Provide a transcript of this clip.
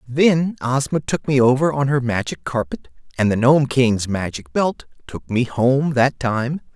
Then Ozma took me over on her magic carpet, and the Gnome King's magic belt took me home that time.